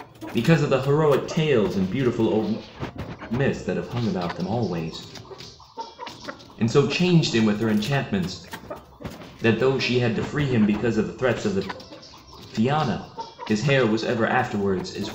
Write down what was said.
because of the heroic tales and beautiful old myths that have hung about them always, and so changed him with her enchantments, that though she had to free him because of the threats of the Fianna, his hair was ever afterwards as